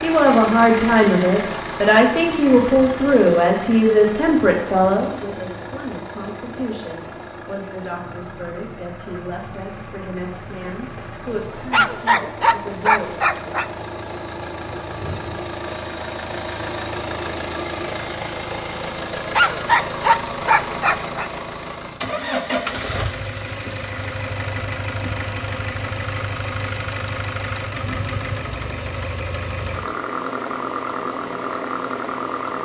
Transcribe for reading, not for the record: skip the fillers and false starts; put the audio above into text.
He will have a hard time of it, but I think he will pull through, as he is a temperate fellow with a splendid constitution," was the doctor's verdict as he left us for the next man, who was half smoked with a dose.